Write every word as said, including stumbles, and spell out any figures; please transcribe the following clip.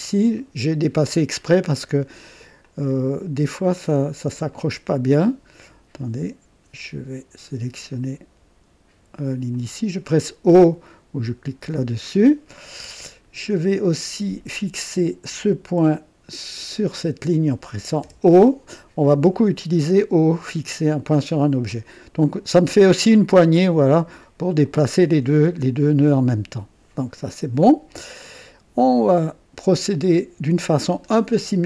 Ici, j'ai dépassé exprès parce que euh, des fois, ça ne s'accroche pas bien. Attendez, je vais sélectionner la ligne ici. Je presse O, ou je clique là-dessus. Je vais aussi fixer ce point sur cette ligne en pressant O. On va beaucoup utiliser O, fixer un point sur un objet. Donc, ça me fait aussi une poignée, voilà, pour déplacer les deux, les deux nœuds en même temps. Donc, ça, c'est bon. On va procéder d'une façon un peu similaire